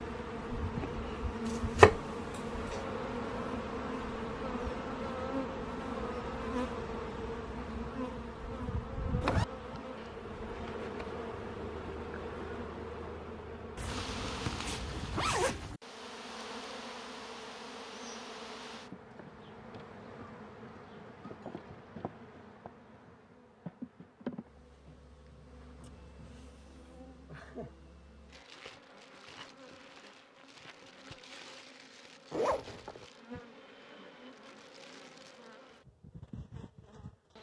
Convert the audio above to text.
(no speech)